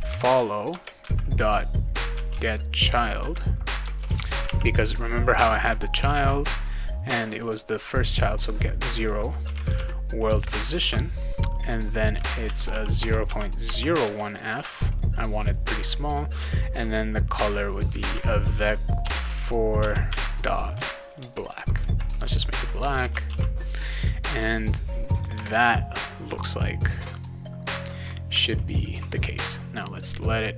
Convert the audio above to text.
follow.getChild, because remember how I had the child and it was the first child, so get 0 world position, and then it's a 0.01f. I want it pretty small, and then the color would be a vec4.black. Let's just make it black, and that looks like should be the case. Now let's let it